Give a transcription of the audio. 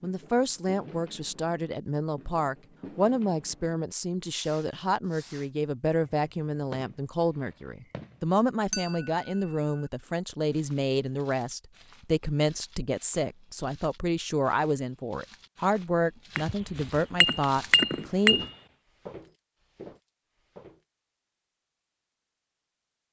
When the first lamp works were started at Menlo Park, one of my experiments seemed to show that hot mercury gave a better vacuum in the lamp than cold mercury. The moment my family got in the room with the French lady's maid and the rest, they commenced to get sick, so I felt pretty sure I was in for it. Hard work, nothing to divert my thoughts, clean